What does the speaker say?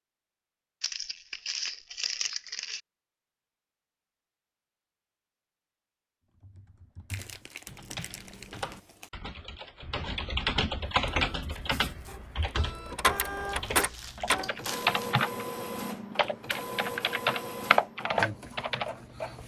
(no speech)